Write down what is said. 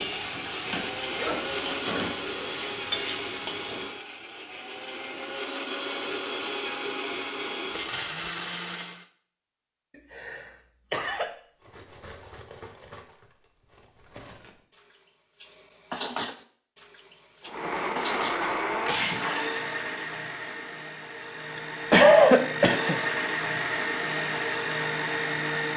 (no speech)